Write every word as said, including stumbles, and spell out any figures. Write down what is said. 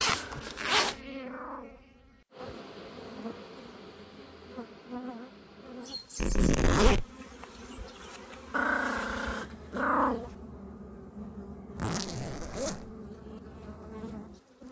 (no speech)